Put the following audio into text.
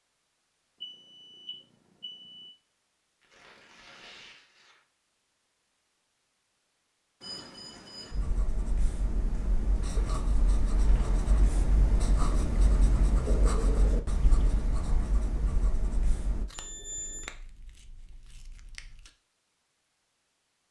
(no speech)